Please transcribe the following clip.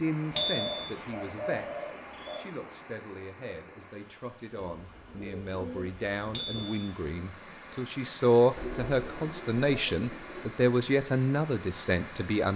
Sim sensed that he was vexed. She looked steadily ahead as they trotted on near Melbury Down and Wingreen, till she saw, to her consternation, that there was yet another descent to be